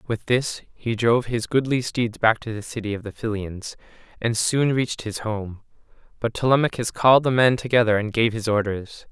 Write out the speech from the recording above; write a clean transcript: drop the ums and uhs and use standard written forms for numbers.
With this, he drove his goodly steeds back to the city of the Pylians, and soon reached his home. But Telemachus called the men together and gave his orders.